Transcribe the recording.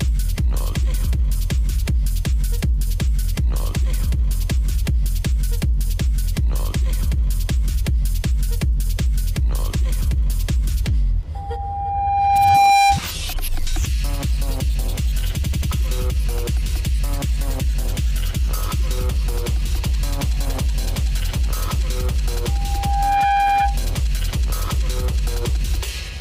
(no speech)